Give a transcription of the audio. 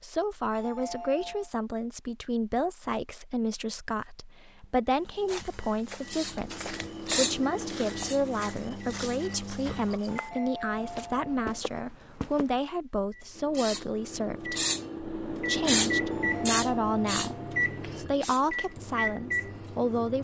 So far there was a great resemblance between Bill Sikes and Mr. Scott, but then came the points of difference, which must give to the latter a great pre-eminence in the eyes of that master whom they had both so worthily served. Changed? Not at all now. So they all kept silence, although they